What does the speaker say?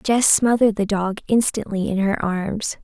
Jess smothered the dog instantly in her arms.